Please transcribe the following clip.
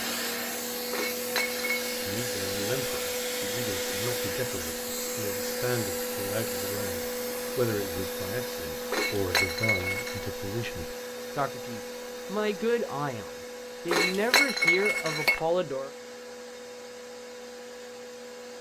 Not be decorated, standard fall out of the ground, whether it was by accident or a divine interposition. Socrates, my good Ion, did you never hear of Apollodorus?